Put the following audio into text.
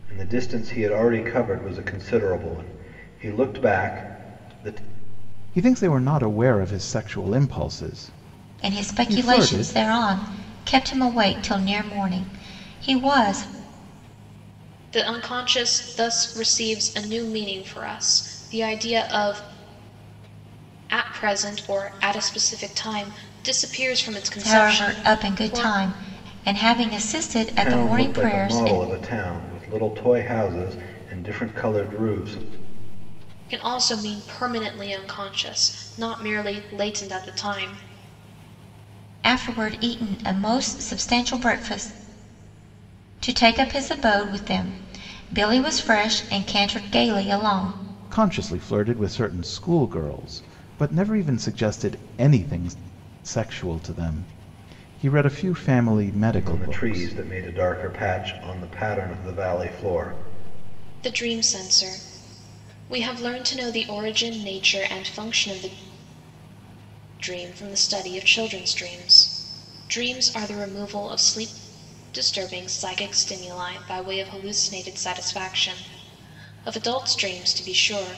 and the distance he had already covered was a considerable one. He looked back. He thinks they were not aware of his sexual impulses. And his speculations thereon kept him awake till near morning. The unconscious thus receives a new meaning for us. The idea of at present or at a specific time disappears from its conception. However, up in good time, and having assisted at the morning prayers, like a model of a town with little toy houses and different colored roofs. Can also mean permanently unconscious, not merely latent at the time. Afterward eaten a most substantial breakfast, to take up his abode with them. Billy was fresh and cantered gaily along. Consciously flirted with certain schoolgirls, but never even suggested anything sexual to them. He read a few family medical books. The trees that made a darker patch on the pattern of the valley floor. The dream sensor. We have learned to know the origin, nature, and function of the dream from the study of children's dreams. Dreams are the removal of sleep-disturbing psychic stimuli by way of hallucinated satisfaction. Of adults' dreams, to be sure,